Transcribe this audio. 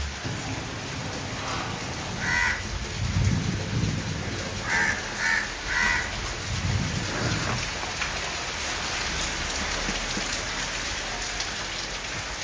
(no speech)